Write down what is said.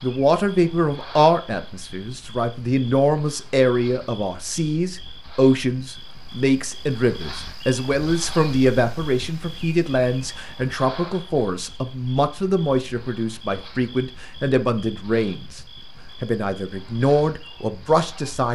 The water vapor of our atmosphere is derived from the enormous area of our seas, oceans, lakes and rivers, as well as from the evaporation from heated lands and tropical forests of much of the moisture produced by frequent and abundant rains, have been either ignored or brushed aside